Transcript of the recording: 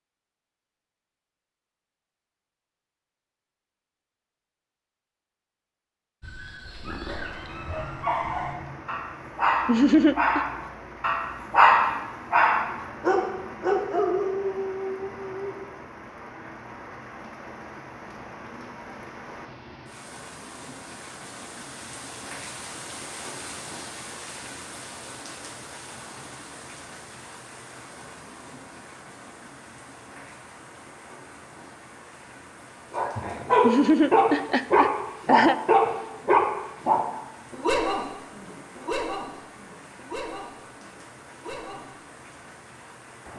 (no speech)